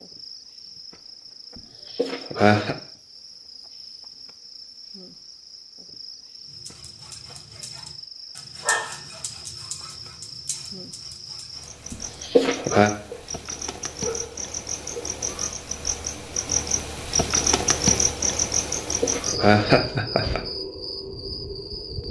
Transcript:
(no speech)